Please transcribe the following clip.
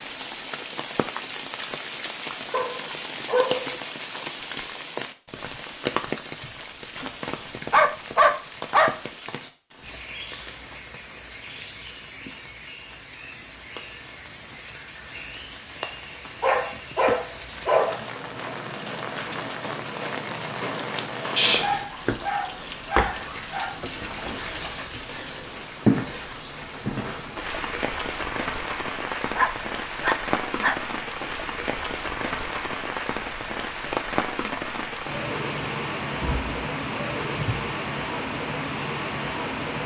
(no speech)